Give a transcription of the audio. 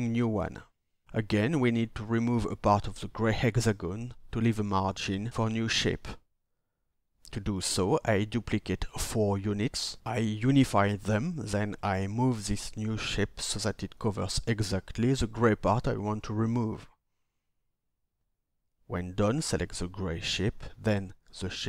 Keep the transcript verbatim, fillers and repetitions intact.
new one. Again, we need to remove a part of the grey hexagon to leave a margin for a new shape. To do so, I duplicate four units, I unify them, then I move this new shape so that it covers exactly the grey part I want to remove. When done, select the grey shape, then the shape